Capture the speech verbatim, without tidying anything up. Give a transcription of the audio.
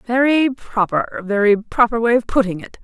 Very proper, very proper way of putting it.